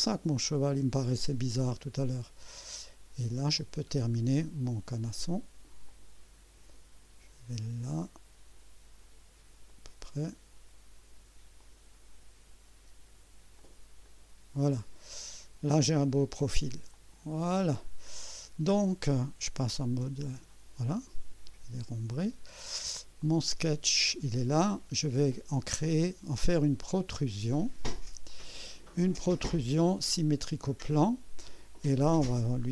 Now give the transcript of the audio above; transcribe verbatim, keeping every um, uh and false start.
C'est ça que mon cheval il me paraissait bizarre tout à l'heure. Et là je peux terminer mon canasson. Je vais là, à peu près. Voilà. Là j'ai un beau profil. Voilà. Donc je passe en mode, voilà, je vais dérombrer. Mon sketch il est là. Je vais en créer, en faire une protrusion. Une protrusion symétrique au plan. Et là on va lui